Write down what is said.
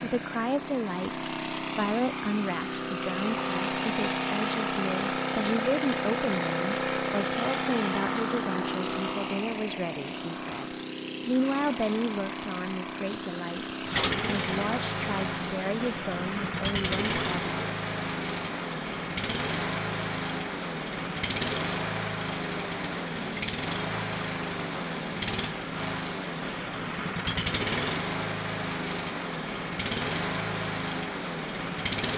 With a cry of delight, Violet unwrapped the brown cloth with its edge of blue, but he wouldn't open them or tell a friend about his adventures until dinner was ready, he said. Meanwhile, Benny looked on with great delight as Watch tried to bury his bone with only one caveat.